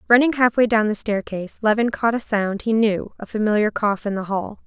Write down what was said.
Running halfway down the staircase, Levin caught a sound he knew, a familiar cough in the hall.